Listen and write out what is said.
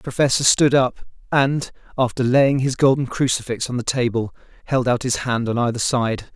Professor stood up and, after laying his golden crucifix on the table, held out his hand on either side.